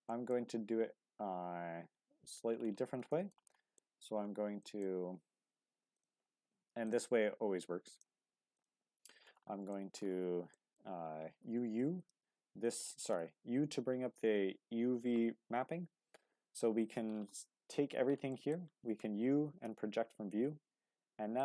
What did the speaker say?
I'm going to do it a slightly different way. So I'm going to, and this way it always works, I'm going to U to bring up the UV mapping. So we can take everything here, we can U and project from view, and now